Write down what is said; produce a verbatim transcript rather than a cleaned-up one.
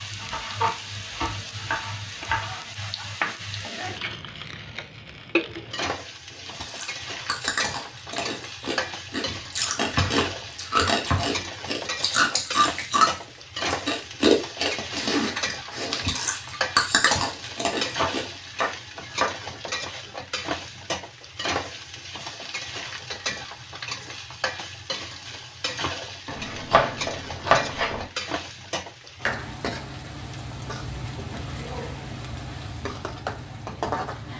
(no speech)